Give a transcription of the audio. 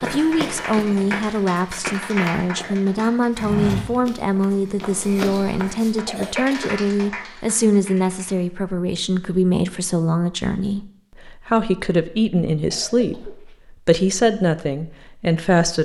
A few weeks only had elapsed since the marriage when Madame Montoni informed Emily that the Signora intended to return to Italy as soon as the necessary preparation could be made for so long a journey. How he could have eaten in his sleep! But he said nothing, and fasted